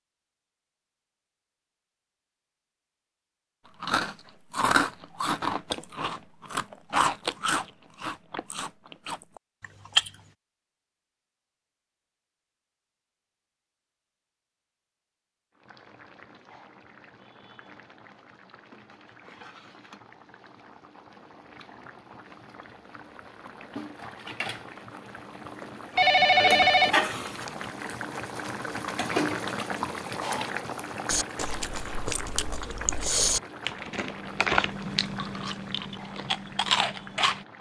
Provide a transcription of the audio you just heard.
(no speech)